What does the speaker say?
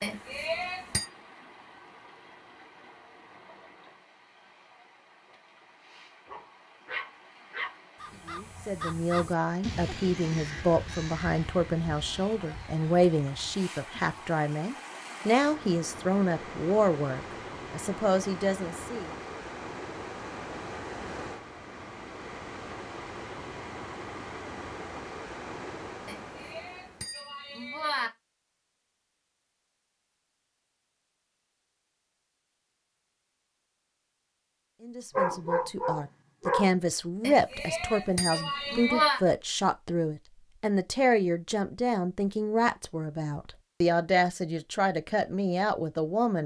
said the meal guy, upheaving his bulk from behind Torpenhow's shoulder and waving a sheaf of half-dry mail. Now he has thrown up war work. I suppose he doesn't see. Indispensable to art. The canvas ripped as Torpenhow's booted foot shot through it, and the terrier jumped down thinking rats were about. The audacity to try to cut me out with a woman